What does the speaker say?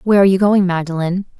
Where are you going, Magdalene?